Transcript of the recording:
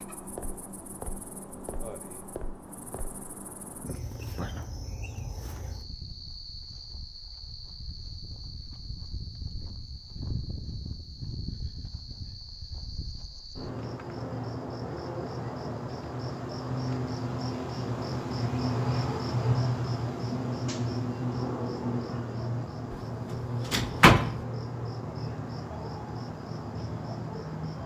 Bueno.